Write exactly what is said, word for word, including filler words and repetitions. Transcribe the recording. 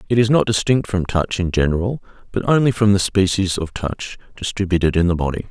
It is not distinct from touch in general, but only from the species of touch distributed in the body.